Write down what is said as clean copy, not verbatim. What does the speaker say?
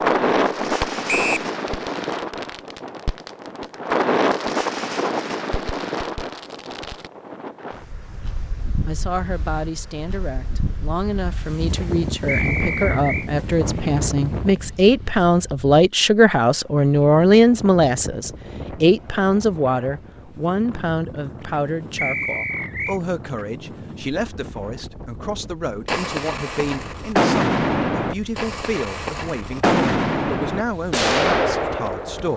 I saw her body stand erect, long enough for me to reach her and pick her up after its passing. Mix 8 pounds of light sugar house or New Orleans molasses, 8 pounds of water, 1 pound of powdered charcoal. Full her courage, she left the forest and crossed the road into what had been, in the summer, a beautiful field of waving corn, but was now only a mass of hard stalks.